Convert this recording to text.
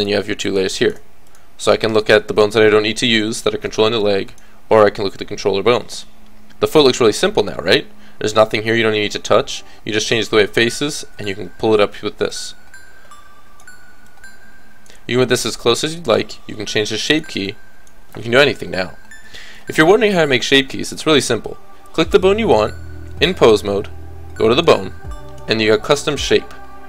Then you have your 2 layers here. So I can look at the bones that I don't need to use that are controlling the leg, or I can look at the controller bones. The foot looks really simple now, right? There's nothing here you don't need to touch. You just change the way it faces, and you can pull it up with this. You can move this as close as you'd like. You can change the shape key. You can do anything now. If you're wondering how to make shape keys, it's really simple. Click the bone you want, in pose mode, go to the bone, and you got custom shape.